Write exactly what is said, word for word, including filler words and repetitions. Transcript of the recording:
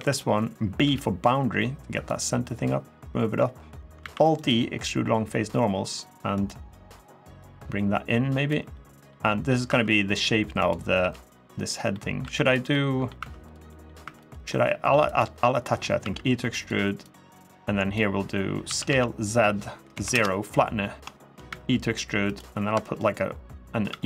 this one, B for boundary, get that center thing up, move it up. Alt E, extrude long face normals, and bring that in maybe. And this is going to be the shape now of the this head thing. Should I do, should I, I'll, I'll attach it, I think, E to extrude, and then here we'll do scale Z zero, flatten it, E to extrude, and then I'll put like a an